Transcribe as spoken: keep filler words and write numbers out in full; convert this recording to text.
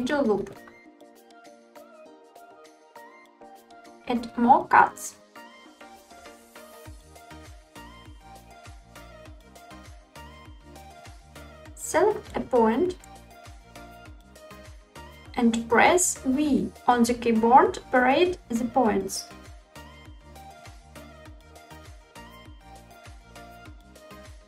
Angel loop. And more cuts. Select a point and press V on the keyboard to operate the points.